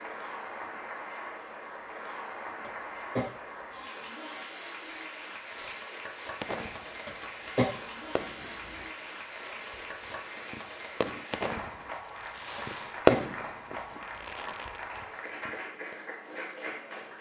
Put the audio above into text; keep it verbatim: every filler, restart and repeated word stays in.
(no speech)